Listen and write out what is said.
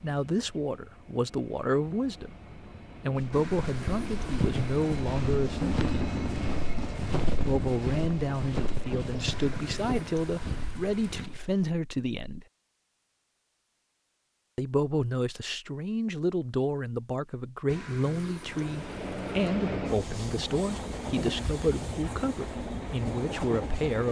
Now this water was the water of wisdom, and when Bobo had drunk it, he was no longer a simpleton. Bobo ran down into the field and stood beside Tilda, ready to defend her to the end. Bobo noticed a strange little door in the bark of a great lonely tree, and, opening this door, he discovered a cool cupboard, in which were a pair